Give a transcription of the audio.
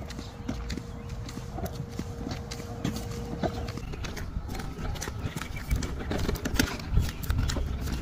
(no speech)